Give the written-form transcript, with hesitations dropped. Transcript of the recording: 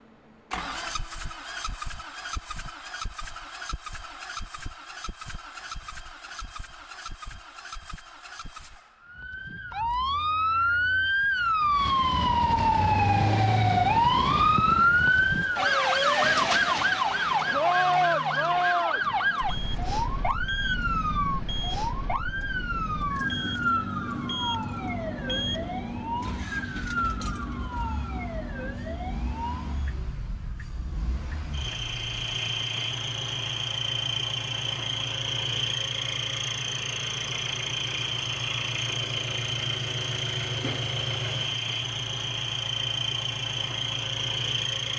(no speech)